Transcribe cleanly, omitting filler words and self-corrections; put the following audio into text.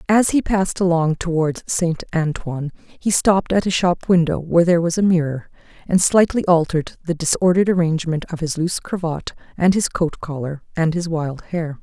As he passed along towards Saint Antoine, he stopped at a shop window where there was a mirror, and slightly altered the disordered arrangement of his loose cravat and his coat collar and his wild hair.